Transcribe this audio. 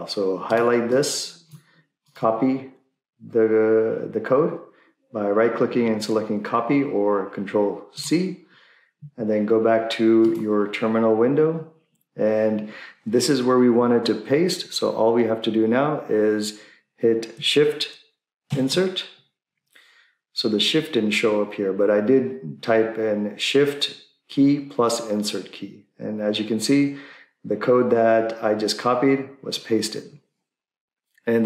Also highlight this, copy the code by right-clicking and selecting copy or Control-C, and then go back to your terminal window. And this is where we wanted to paste. So all we have to do now is hit Shift Insert. So the shift didn't show up here, but I did type in Shift key plus Insert key. And as you can see, the code that I just copied was pasted.